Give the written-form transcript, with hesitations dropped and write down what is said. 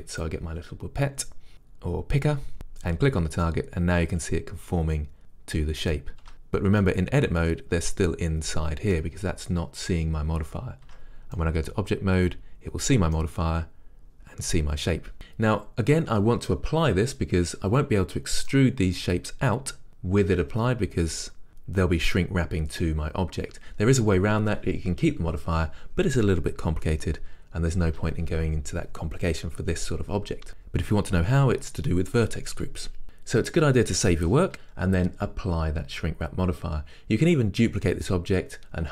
So I get my little pipette or picker and click on the target, and now you can see it conforming to the shape. But remember, in edit mode, they're still inside here because that's not seeing my modifier. And when I go to object mode, it will see my modifier and see my shape. Now, again, I want to apply this because I won't be able to extrude these shapes out with it applied because they'll be shrink wrapping to my object. There is a way around that. You can keep the modifier, but it's a little bit complicated, and there's no point in going into that complication for this sort of object. But if you want to know how, it's to do with vertex groups. So it's a good idea to save your work and then apply that shrink wrap modifier. You can even duplicate this object and